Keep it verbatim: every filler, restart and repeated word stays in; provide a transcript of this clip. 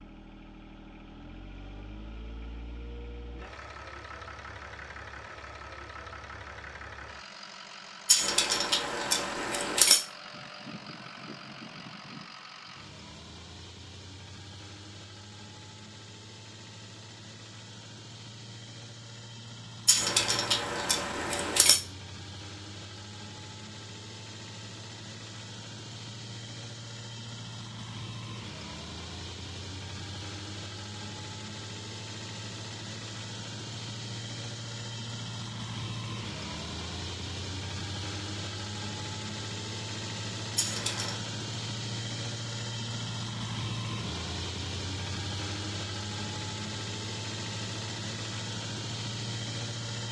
(no speech)